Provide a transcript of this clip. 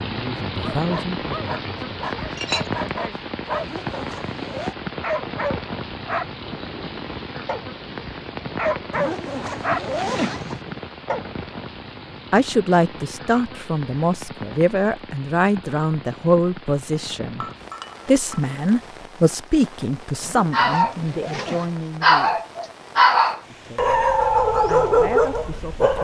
I should like to start from the Moskva River and ride round the whole position. This man was speaking to someone in the adjoining room.